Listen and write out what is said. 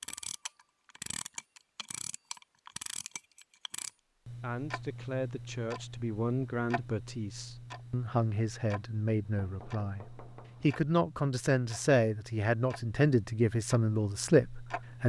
and declared the church to be one grand bâtisse. Hung his head and made no reply. He could not condescend to say that he had not intended to give his son-in-law the slip, and